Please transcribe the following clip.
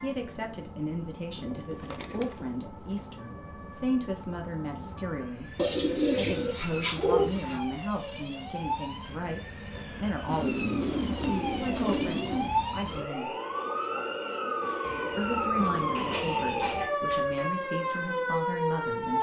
He had accepted an invitation to visit a school friend at Easter, saying to his mother magisterially, "I think it's toes you brought me around the house when you're getting things to rights. Men are always rude." So I told Francis I'd give him it. It was a reminder of the favors which a man receives from his father and mother when